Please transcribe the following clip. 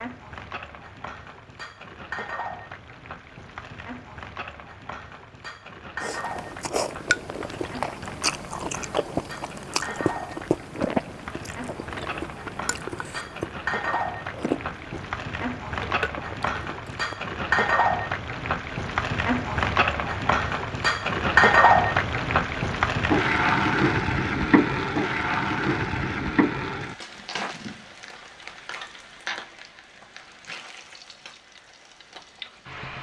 (no speech)